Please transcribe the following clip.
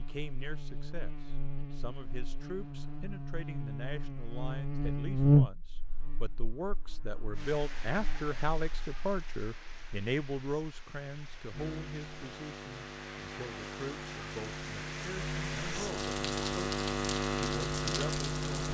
he came near success, some of his troops penetrating the National lines at least once, but the works that were built after Halleck's departure enabled Rosecrans to hold his position until the troops of both McPherson and Early approached towards the rebel